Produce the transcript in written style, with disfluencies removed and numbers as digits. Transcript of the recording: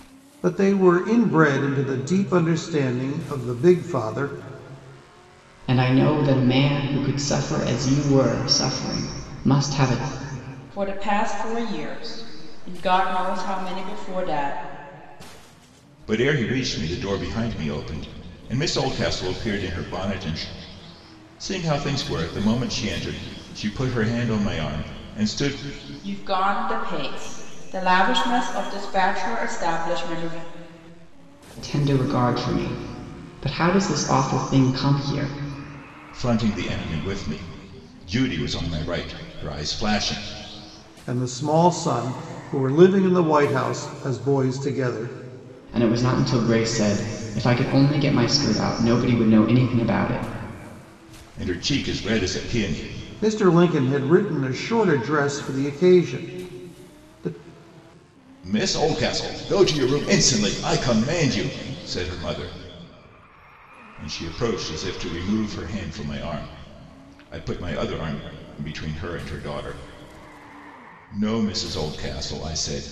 but they were inbred into the deep understanding of the Big Father. And I know that a man who could suffer as you were suffering must have it. For the past 4 years, and God knows how many before that. But ere he reached me, the door behind me opened, and Miss Oldcastle appeared in her bonnet and seeing how things were at the moment she entered, she put her hand on my arm and stood. You've gone the pace. The lavishness of this bachelor establishment. Tender regard for me. But how does this awful thing come here? Fronting the enemy with me, Judy was on my right, her eyes flashing. And the small son, who were living in the White House as boys together. And it was not until Grace said, if I could only get my skirt out, nobody would know anything about it. And her cheek as red as a peony. Mr. Lincoln had written a short address for the occasion. Miss Oldcastle, go to your room instantly, I command you, said her mother. And she approached as if to remove her hand from my arm. I put my other arm between her and her daughter. No, Mrs. Oldcastle, I said.